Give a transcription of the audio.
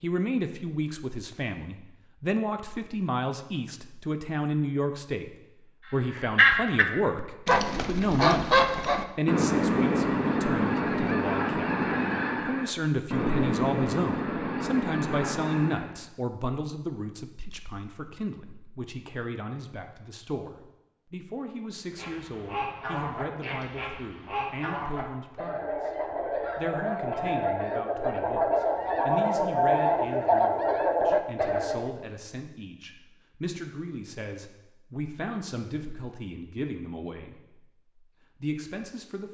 He remained a few weeks with his family, then walked 50 miles east to a town in New York State, where he found plenty of work, but no money, and in 6 weeks returned to the log cabin. Horace earned a few pennies all his own, sometimes by selling nuts or bundles of the roots of pitch pine for kindling, which he carried on his back to the store. Before he was 6 years old, he had read the Bible through and Pilgrim's Progress. Their home contained only about 20 books, and these he read and reread, and to be sold at a cent each. Mr. Greeley says, "We found some difficulty in giving them away." The expenses for the